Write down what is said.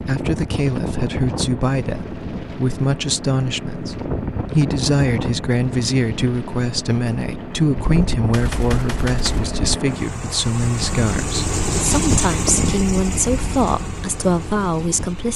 After the Caliph had heard Zubaydah with much astonishment, he desired his Grand Vizier to request Amenay to acquaint him wherefore her breast was disfigured with so many scars. Sometimes King went so far as to avow his complicity